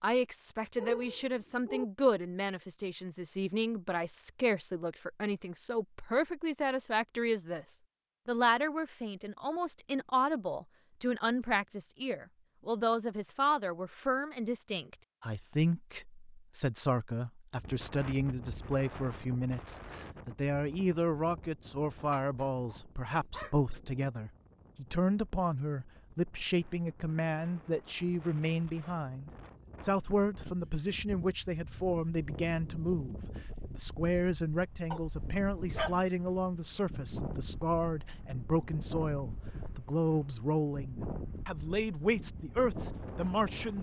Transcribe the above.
I expected that we should have something good in manifestations this evening, but I scarcely looked for anything so perfectly satisfactory as this." The latter were faint and almost inaudible to an unpracticed ear, while those of his father were firm and distinct. "I think," said Sarka, after studying the display for a few minutes, "that they are either rockets or fireballs, perhaps both together." He turned upon her, lips shaping a command that she remain behind. Southward, from the position in which they had formed, they began to move, the squares and rectangles apparently sliding along the surface of the scarred and broken soil, the globes rolling. "Have laid waste the earth, the Martians